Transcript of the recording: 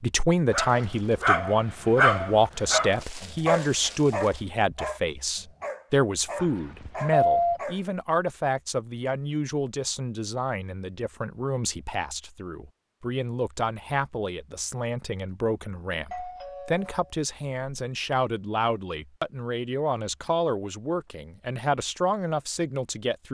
Between the time he lifted one foot and walked a step, he understood what he had to face. There was food, metal, even artifacts of the unusual Dyson design in the different rooms he passed through. Brian looked unhappily at the slanting and broken ramp, then cupped his hands and shouted loudly. The button radio on his collar was working and had a strong enough signal to get through